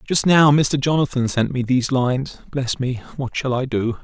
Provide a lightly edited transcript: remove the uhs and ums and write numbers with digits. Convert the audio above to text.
Just now Mr. Jonathan sent me these lines. Bless me, what shall I do?